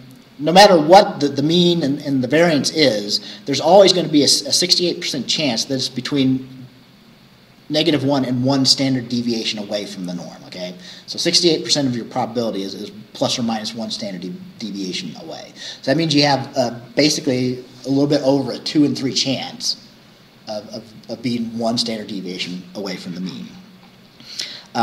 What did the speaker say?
no matter what the mean and the variance is, there's always going to be a 68% chance that it's between -1 and 1 standard deviation away from the norm, okay? So 68% of your probability is plus or minus 1 standard deviation away. So that means you have basically a little bit over a 2 in 3 chance of being 1 standard deviation away from the mean.